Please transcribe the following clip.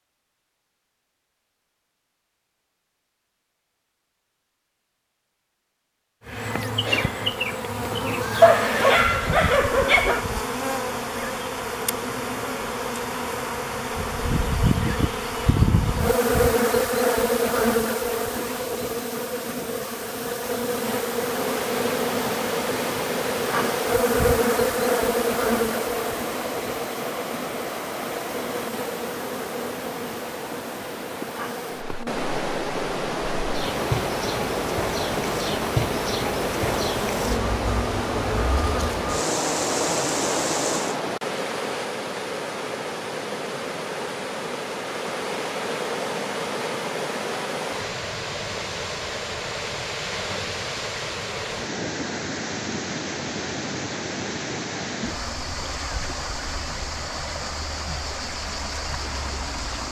(no speech)